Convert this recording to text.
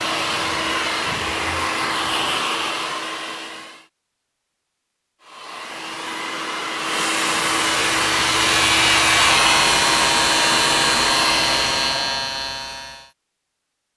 (no speech)